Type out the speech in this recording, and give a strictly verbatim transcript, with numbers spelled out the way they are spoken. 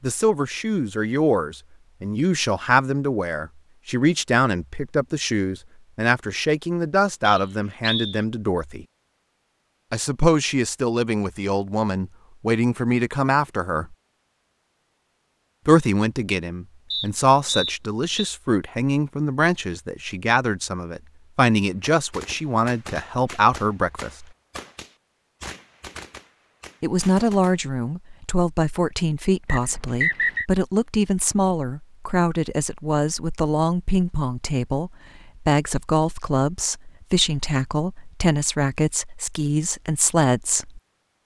The silver shoes are yours, and you shall have them to wear." She reached down and picked up the shoes, and after shaking the dust out of them, handed them to Dorothy. "I suppose she is still living with the old woman, waiting for me to come after her." Dorothy went to get him, and saw such delicious fruit hanging from the branches that she gathered some of it, finding it just what she wanted to help out her breakfast. It was not a large room, twelve by fourteen feet possibly, but it looked even smaller, crowded as it was with the long ping-pong table, bags of golf clubs, fishing tackle, tennis rackets, skis, and sleds.